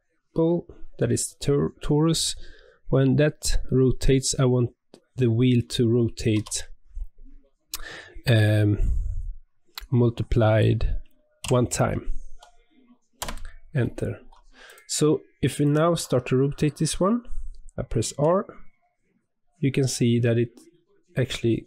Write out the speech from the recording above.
that is the torus. When that rotates, I want the wheel to rotate multiplied 1 time. Enter. So if we now start to rotate this one, I press R, you can see that it actually